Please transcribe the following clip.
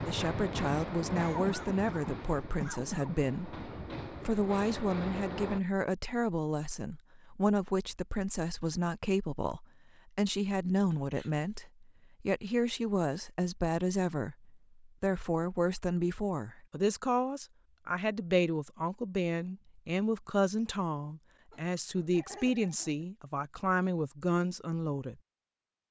The shepherd child was now worse than ever the poor princess had been, for the wise woman had given her a terrible lesson, one of which the princess was not capable, and she had known what it meant. Yet here she was as bad as ever, therefore worse than before. For this cause I had debated with Uncle Ben and with Cousin Tom as to the expediency of our climbing with guns unloaded.